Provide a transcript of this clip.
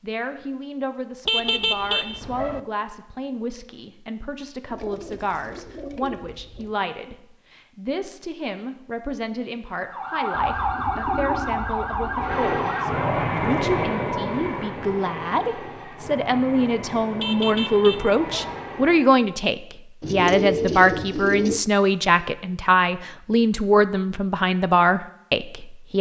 There he leaned over the splendid bar and swallowed a glass of plain whisky, and purchased a couple of cigars, one of which he lighted. This, to him, represented in part high life, a fair sample of what the whole must be. "Would you indeed be glad?" said Emily in a tone of mournful reproach. "What are you going to take?" he added, as the barkeeper, in snowy jacket and tie, leaned toward them from behind the bar. "Egg," he